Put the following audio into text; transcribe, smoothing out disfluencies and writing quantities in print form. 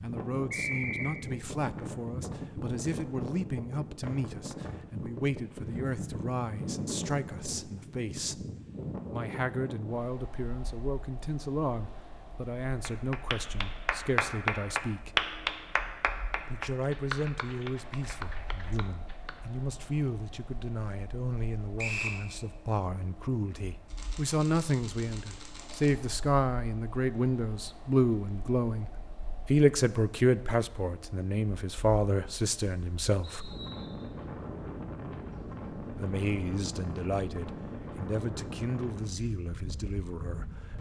and the road seemed not to be flat before us, but as if it were leaping up to meet us, and we waited for the earth to rise and strike us in the face. My haggard and wild appearance awoke intense alarm, but I answered no question, scarcely did I speak. The picture I present to you is peaceful and human, and you must feel that you could deny it only in the wantonness of power and cruelty. We saw nothing as we entered, save the sky and the great windows, blue and glowing. Felix had procured passports in the name of his father, sister, and himself. Amazed and delighted, endeavored to kindle the zeal of his deliverer,